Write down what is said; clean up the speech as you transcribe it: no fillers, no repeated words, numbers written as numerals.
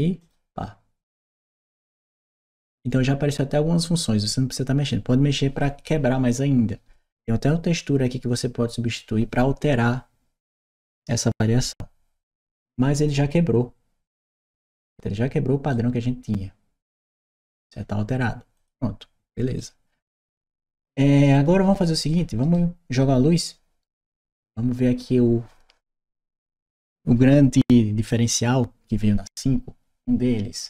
E pá. Então já apareceu até algumas funções, você não precisa estar mexendo. Pode mexer para quebrar mais ainda. Tem até uma textura aqui que você pode substituir para alterar essa variação. Mas ele já quebrou. Ele já quebrou o padrão que a gente tinha. Já está alterado. Pronto, beleza. Agora vamos fazer o seguinte, vamos jogar a luz. Vamos ver aqui o grande diferencial que veio na 5. Um deles